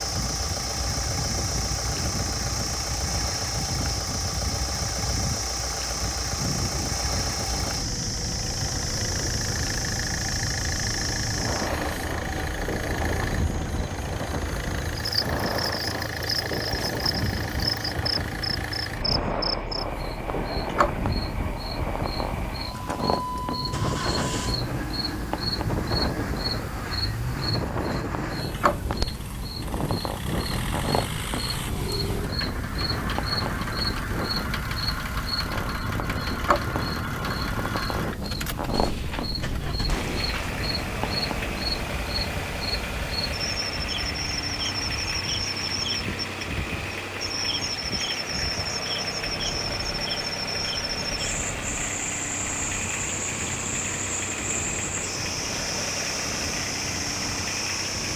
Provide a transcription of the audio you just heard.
(no speech)